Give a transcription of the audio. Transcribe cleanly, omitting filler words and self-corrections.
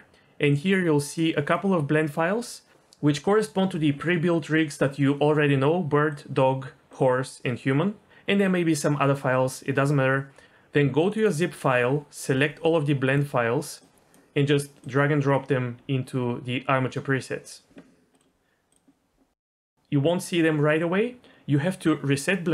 And here you'll see a couple of blend files, which correspond to the pre-built rigs that you already know, bird, dog, horse, and human. And there may be some other files, it doesn't matter. Then go to your zip file, select all of the blend files, and just drag and drop them into the armature presets. You won't see them right away. You have to reset blend